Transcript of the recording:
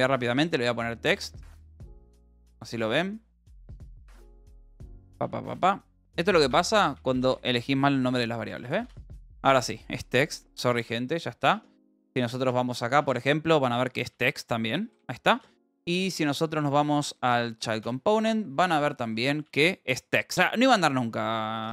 Rápidamente le voy a poner text. Así lo ven. Esto es lo que pasa cuando elegís mal el nombre de las variables, ¿ves? Ahora sí, es text. Sorry, gente, ya está. Si nosotros vamos acá, por ejemplo, van a ver que es text también. Ahí está. Y si nosotros nos vamos al child component, van a ver también que es text. O sea, no iba a andar nunca.